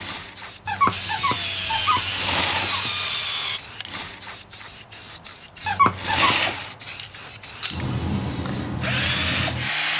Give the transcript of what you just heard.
(no speech)